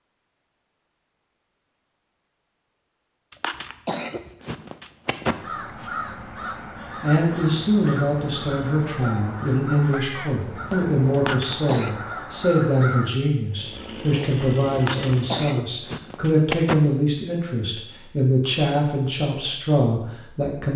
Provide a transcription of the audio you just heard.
and is soon about to start her trial in an English court. No immortal soul, save that of a genius, which can provide its own solace, could have taken the least interest in the chaff and chopped straw that